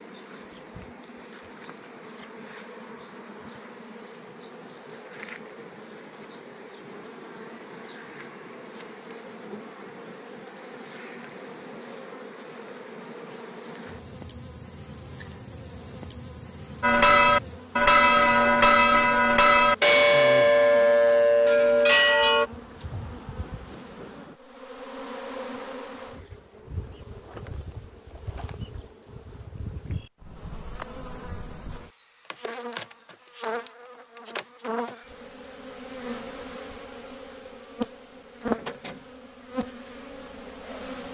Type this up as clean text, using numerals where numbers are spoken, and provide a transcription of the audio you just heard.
(no speech)